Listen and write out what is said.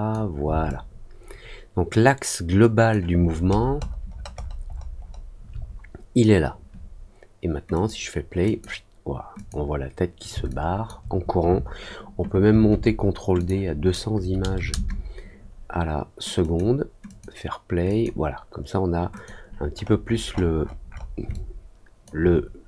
Voilà. Donc l'axe global du mouvement, il est là. Et maintenant, si je fais play, voilà, on voit la tête qui se barre en courant. On peut même monter CTRL-D à 200 images à la seconde. Faire play, voilà. Comme ça, on a un petit peu plus le